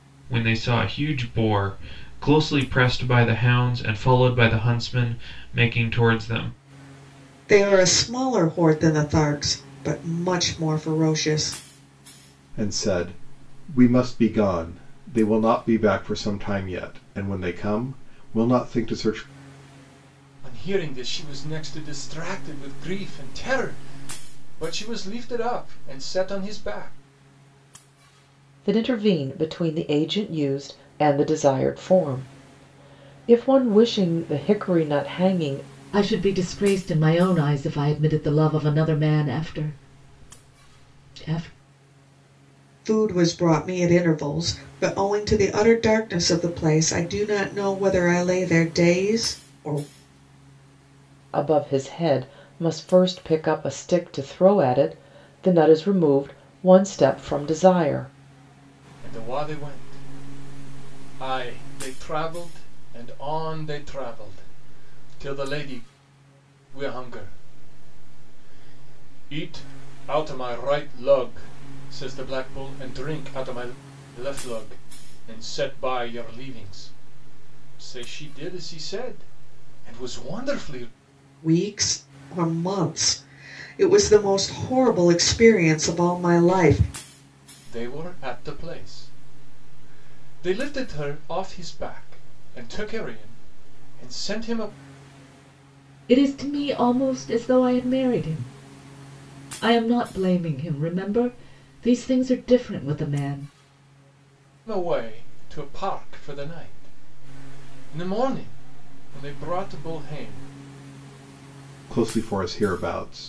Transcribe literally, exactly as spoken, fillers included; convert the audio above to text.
when they saw a huge boar, closely pressed by the hounds and followed by the huntsmen, making towards them. They are a smaller horde than the Tharks, but much more ferocious. And said, "We must be gone. They will not be back for some time yet, and when they come, we'll not think to search." On hearing this, she was next to distracted with grief and terror, but she was lifted up and set on his back. Then intervene between the agent used and the desired form. If one wishing the hickory nut hanging, I should be disgraced in my own eyes if I admitted the love of another man after. after. Food was brought me at intervals, but owing to the utter darkness of the place, I do not know whether I lay there days or... Above his head must first pick up a stick to throw at it. The nut is removed one step from desire. And away they went. Aye, they travelled, and on they travelled, till the lady wi' hunger. "Eat out of my right lug," says the Black Bull, "and drink out of my left lug, and set by your leavings." Say she did as he said, and was wonderfully... Weeks or months. It was the most horrible experience of all my life. They were at the place. They lifted her off his back, and took Arion, and sent him up. It is to me almost as though I had married him. I am not blaming him, remember? These things are different with a man. Away to a park for the night. In the morning, when they brought the bull home, closely for us hereabouts,